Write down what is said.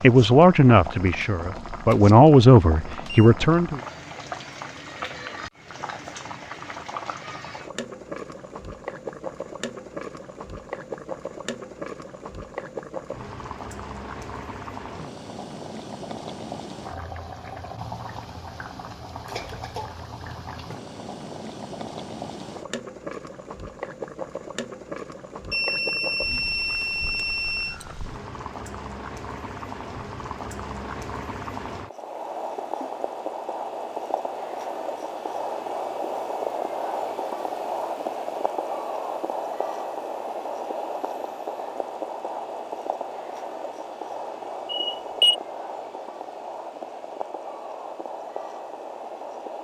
It was large enough to be sure of, but when all was over, he returned to...